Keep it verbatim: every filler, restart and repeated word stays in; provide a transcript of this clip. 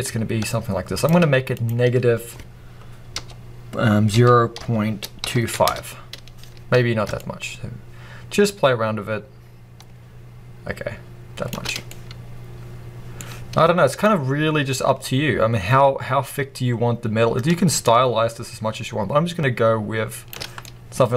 it's going to be something like this. I'm going to make it negative um, zero point two five. Maybe not that much. So just play around with it. Okay, that much. I don't know, it's kind of really just up to you. I mean, how, how thick do you want the metal? You can stylize this as much as you want, but I'm just going to go with something